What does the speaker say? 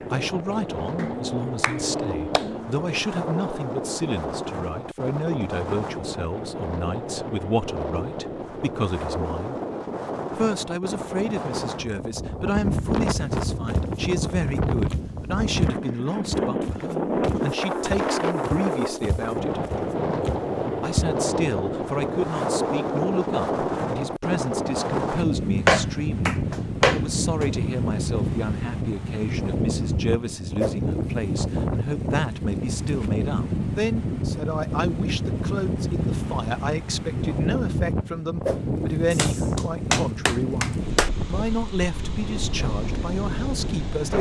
I shall write on as long as I stay, though I should have nothing but silliness to write, for I know you divert yourselves on nights with what I write, because it is mine. First I was afraid of Mrs. Jervis, but I am fully satisfied. She is very good, but I should have been lost but for her, and she takes on grievously about it. I sat still, for I could not speak nor look up, and his presence discomposed me extremely. I was sorry to hear myself the unhappy occasion of Mrs. Jervis's losing her place, and hope that may be still made up. Then, said I wish the clothes in the fire. I expected no effect from them, but if any, quite contrary one. Why not left to be discharged by your housekeepers?